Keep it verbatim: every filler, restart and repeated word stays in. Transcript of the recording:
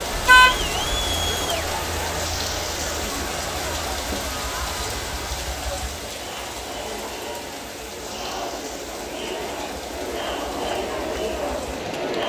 (no speech)